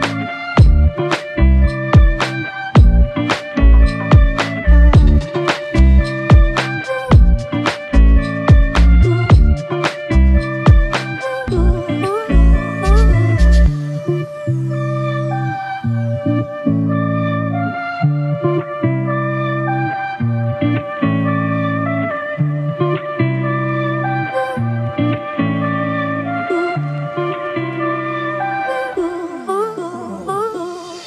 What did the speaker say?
(no speech)